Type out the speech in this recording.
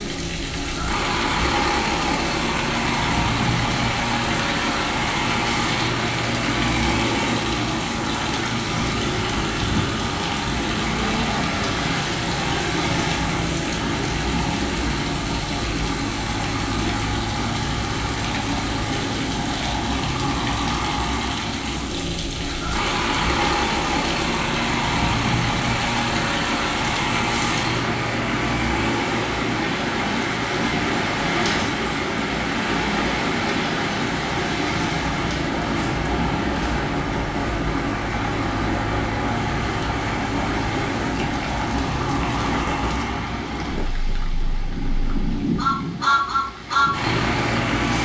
(no speech)